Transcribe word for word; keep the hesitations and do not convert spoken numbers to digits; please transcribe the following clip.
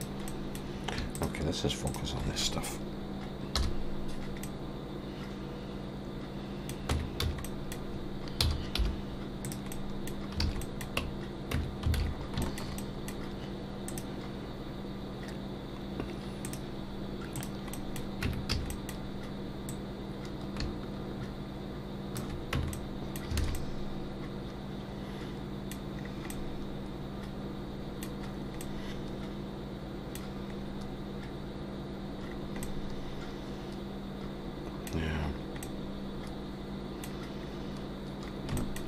Okay, let's just focus on this stuff.